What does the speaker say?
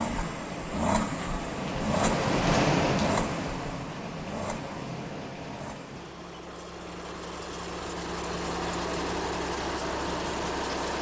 (no speech)